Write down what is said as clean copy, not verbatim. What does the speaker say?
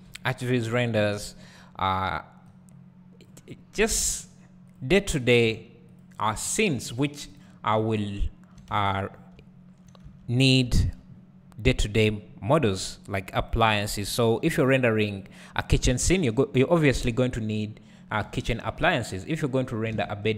ArchViz renders just day-to-day scenes which will need day-to-day models like appliances. So if you're rendering a kitchen scene, you're obviously going to need kitchen appliances. If you're going to render a bed